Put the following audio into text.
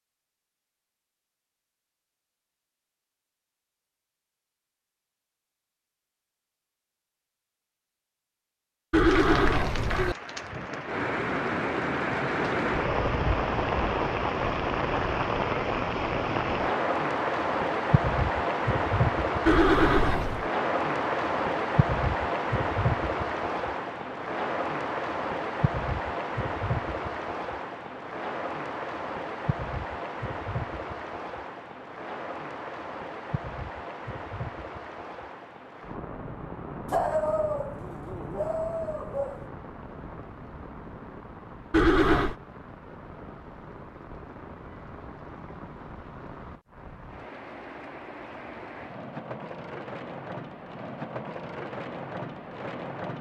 (no speech)